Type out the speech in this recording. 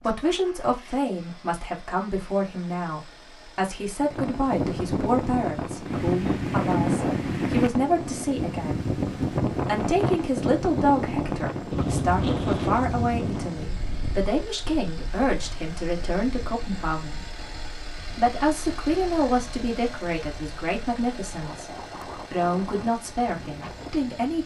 What visions of fame must have come before him now, as he said goodbye to his poor parents, whom, alas, he was never to see again, and taking his little dog Hector, started for far-away Italy. The Danish king urged him to return to Copenhagen. But as the Quirinal was to be decorated with great magnificence, Rome could not spare him, putting any